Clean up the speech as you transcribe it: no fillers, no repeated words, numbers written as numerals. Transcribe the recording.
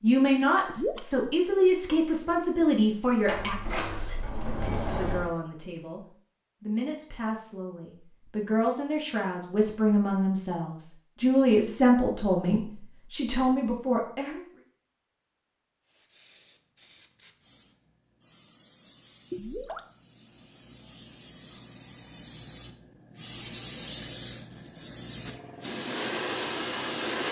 You may not so easily escape responsibility for your acts, hissed the girl on the table. The minutes passed slowly, the girls in their shrouds whispering among themselves. Julia Semple told me. She told me before every...